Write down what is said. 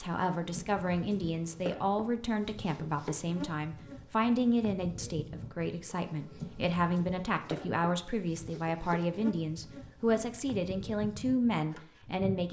However, discovering Indians, they all returned to camp about the same time, finding it in a state of great excitement, it having been attacked a few hours previously by a party of Indians, who had succeeded in killing 2 men and in making